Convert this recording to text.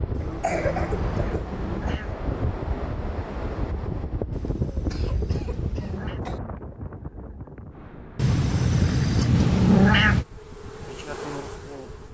Siya tinuro ko.